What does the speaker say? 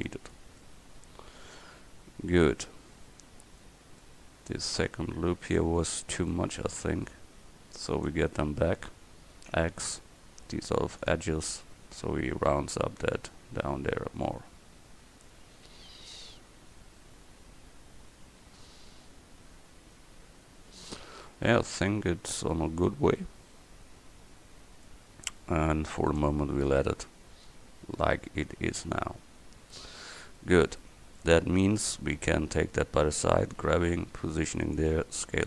Good. This second loop here was too much, I think. So we get them back. X, dissolve edges. So he rounds up that down there more. Yeah, I think it's on a good way. And for the moment we let it like it is now. Good. That means we can take that by the side, grabbing, positioning there, scale